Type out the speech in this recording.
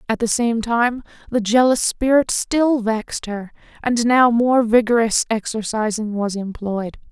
At the same time, the jealous spirit still vexed her, and now more vigorous exercising was employed.